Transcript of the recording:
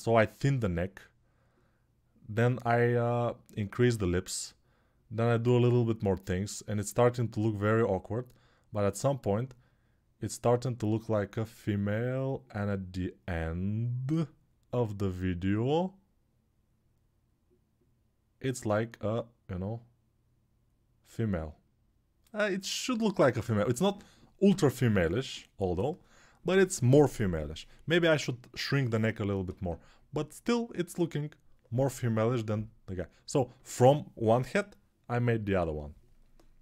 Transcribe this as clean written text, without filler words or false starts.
So I thin the neck, then I increase the lips, then I do a little bit more things, and it's starting to look very awkward, but at some point it's starting to look like a female, and at the end of the video it's like a, you know, female. It should look like a female. It's not ultra female-ish, although, but it's more female-ish. Maybe I should shrink the neck a little bit more, but still it's looking more female-ish than the guy. So from one head I made the other one.